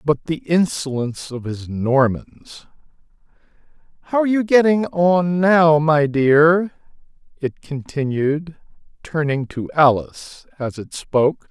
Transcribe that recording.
but the insolence of his Normans. "How are you getting on now, my dear?" it continued, turning to Alice as it spoke.